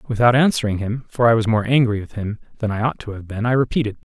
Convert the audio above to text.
Without answering him, for I was more angry with him than I ought to have been, I repeated,